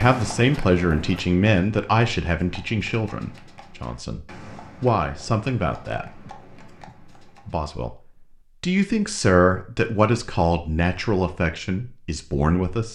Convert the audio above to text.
Have the same pleasure in teaching men that I should have in teaching children. Johnson. Why, something about that. Boswell. Do you think, sir, that what is called natural affection is born with us?